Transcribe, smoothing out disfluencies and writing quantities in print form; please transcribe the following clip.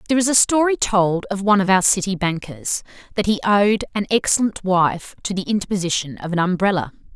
There is a story told of one of our city bankers that he owed an excellent wife to the interposition of an umbrella.